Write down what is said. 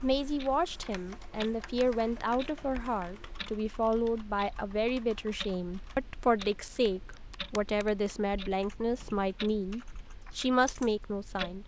Maisie watched him, and the fear went out of her heart, to be followed by a very bitter shame. But for Dick's sake, whatever this mad blankness might mean, she must make no sign.